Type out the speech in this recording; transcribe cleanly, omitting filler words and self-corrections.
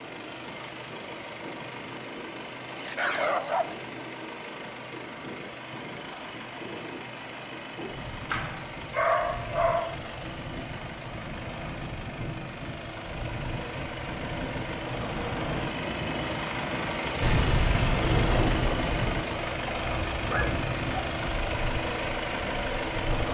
(no speech)